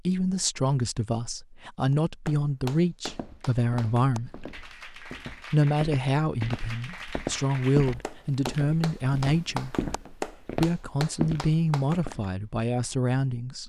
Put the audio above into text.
Even the strongest of us are not beyond the reach of our environment. No matter how independent, strong-willed, and determined our nature, we are constantly being modified by our surroundings.